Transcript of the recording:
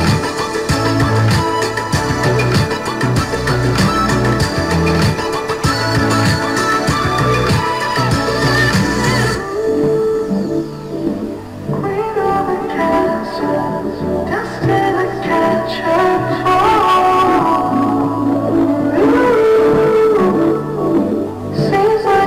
(no speech)